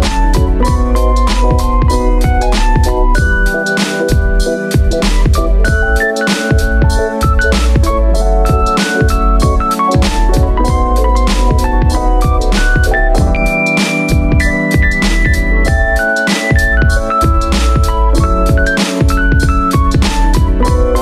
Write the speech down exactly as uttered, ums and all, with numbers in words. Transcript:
(no speech)